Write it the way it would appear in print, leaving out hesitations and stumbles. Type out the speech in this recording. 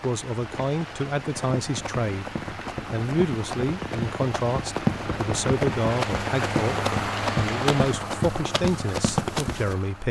was of a kind to advertise his trade, and ludicrously in contrast with the sober garb of Hagthorpe and the almost foppish daintiness of Jeremy Pitt.